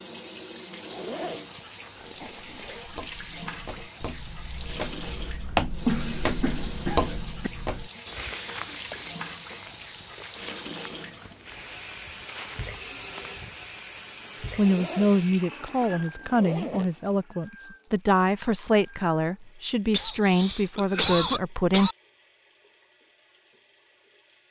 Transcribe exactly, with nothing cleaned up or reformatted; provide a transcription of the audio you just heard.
when there was no immediate call on his cunning or his eloquence. The dye for slate color should be strained before the goods are put in.